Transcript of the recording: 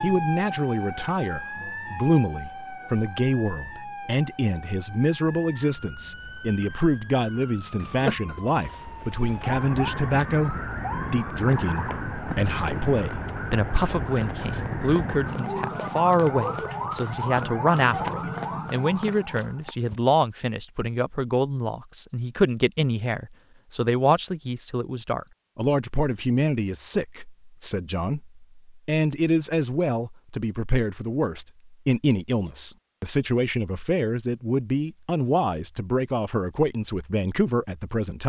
he would naturally retire gloomily from the gay world and end his miserable existence in the approved Guy Livingston fashion of life between Cavendish tobacco, deep drinking, and high play. Then a puff of wind came and blew Curdken's hat far away, so that he had to run after it. And when he returned, she had long finished putting up her golden locks, and he couldn't get any hair. So they watched the geese till it was dark. "A large part of humanity is sick," said John, "and it is as well to be prepared for the worst in any illness." The situation of affairs, it would be unwise to break off her acquaintance with Vancouver at the present time.